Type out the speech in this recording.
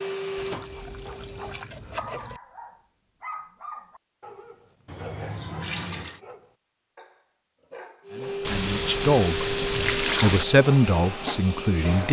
And each dog. There were 7 dogs, including